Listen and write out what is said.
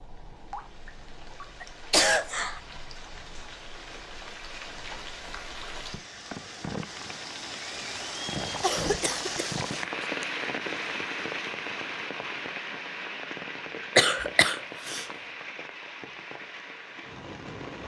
(no speech)